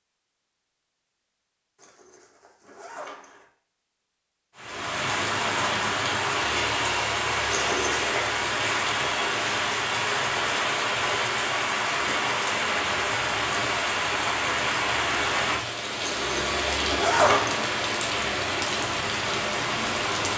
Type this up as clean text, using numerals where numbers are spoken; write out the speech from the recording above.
(no speech)